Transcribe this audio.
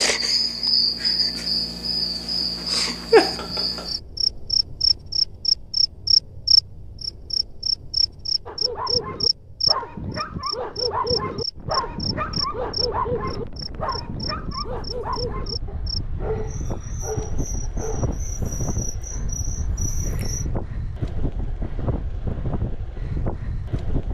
(no speech)